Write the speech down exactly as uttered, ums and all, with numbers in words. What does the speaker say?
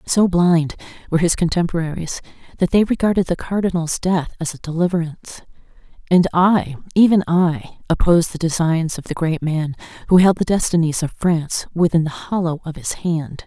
So blind were his contemporaries that they regarded the cardinal's death as a deliverance. And I, even I, opposed the designs of the great man who held the destinies of France within the hollow of his hand.